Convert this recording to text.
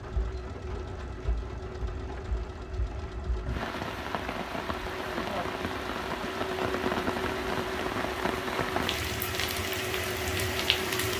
(no speech)